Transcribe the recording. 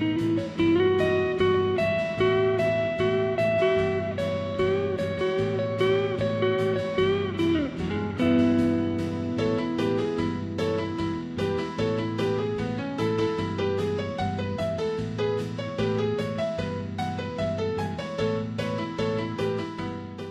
(no speech)